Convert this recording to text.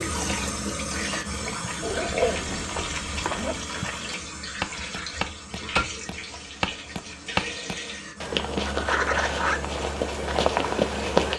(no speech)